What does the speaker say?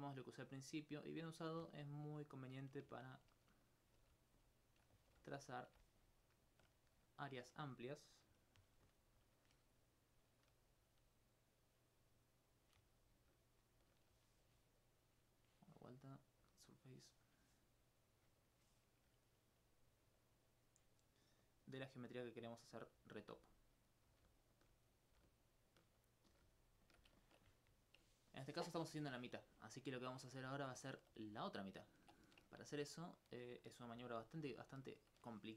Lo que usé al principio, y bien usado es muy conveniente para trazar áreas amplias. A vuelta, surface de la geometría que queremos hacer retopo. En este caso estamos haciendo la mitad, así que lo que vamos a hacer ahora va a ser la otra mitad. Para hacer eso es una maniobra bastante complicada.